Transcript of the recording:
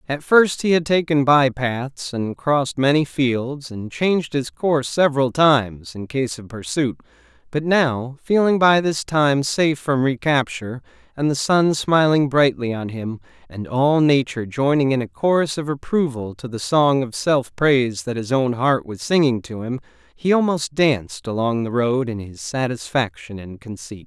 At first he had taken bypaths and crossed many fields and changed his course several times in case of pursuit, but now, feeling by this time safe from recapture, and the sun smiling brightly on him, and all nature joining in a chorus of approval to the song of self-praise that his own heart was singing to him, he almost danced along the road in his satisfaction and conceit.